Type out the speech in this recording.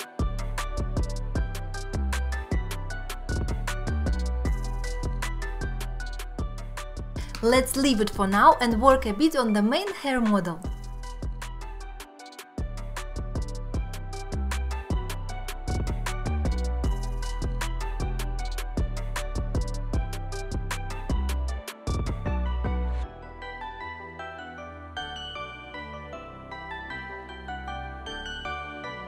Let's leave it for now and work a bit on the main hair model.